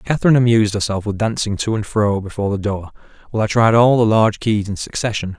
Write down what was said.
Catherine amused herself with dancing to and fro before the door, while I tried all the large keys in succession